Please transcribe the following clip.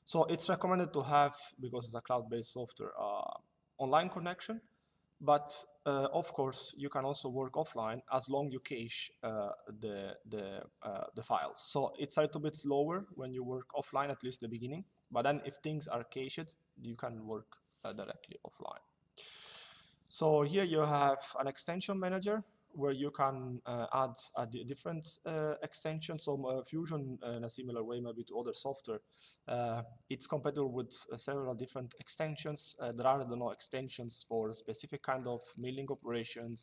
So it's recommended to have, because it's a cloud-based software, online connection. But of course, you can also work offline as long as you cache the files. So it's a little bit slower when you work offline, at least the beginning. But then if things are cached, you can work directly offline. So here you have an extension manager where you can add different extensions. So Fusion, in a similar way maybe to other software, it's compatible with several different extensions. There are extensions for specific kind of milling operations,